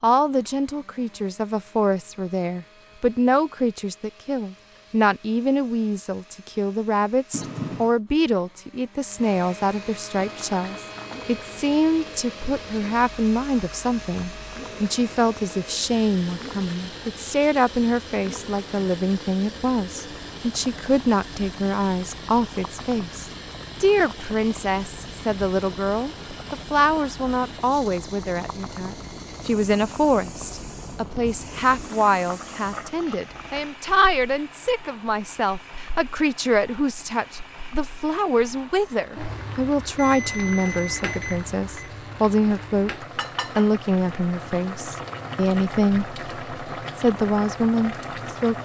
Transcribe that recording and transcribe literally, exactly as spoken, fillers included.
All the gentle creatures of a forest were there, but no creatures that killed, not even a weasel to kill the rabbits, or a beetle to eat the snails out of their striped shells. It seemed to put her half in mind of something, and she felt as if shame were coming. It stared up in her face like the living thing it was, and she could not take her eyes off its face. "Dear Princess," said the little girl, "the flowers will not always wither at your touch." She was in a forest, a place half wild, half tended. "I am tired and sick of myself, a creature at whose touch the flowers wither." "I will try to remember," said the Princess, holding her cloak and looking up in her face. "Say anything," said the wise woman, slowly.